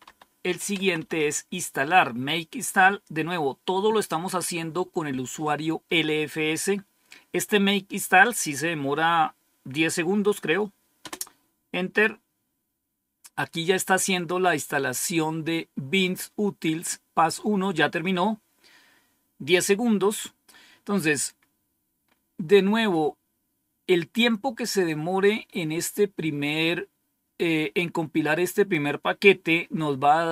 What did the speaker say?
El siguiente es instalar, make install. De nuevo, todo lo estamos haciendo con el usuario LFS. Este make install sí se demora 10 segundos, creo. Enter. Aquí ya está haciendo la instalación de Beans Utils. Pass 1 ya terminó. 10 segundos. Entonces, de nuevo, el tiempo que se demore en este en compilar este primer paquete nos va a